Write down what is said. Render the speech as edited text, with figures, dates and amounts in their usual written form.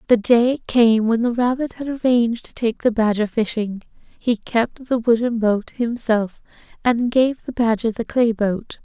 The day came when the rabbit had arranged to take the badger fishing. He kept the wooden boat himself and gave the badger the clay boat.